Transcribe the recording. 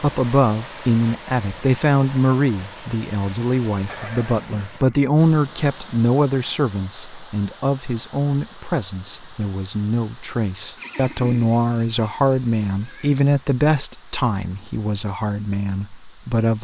Up above, in an attic, they found Marie, the elderly wife of the butler. But the owner kept no other servants, and of his own presence there was no trace. Chateau Noir is a hard man. Even at the best time he was a hard man. But of